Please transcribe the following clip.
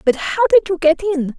But how did you get in?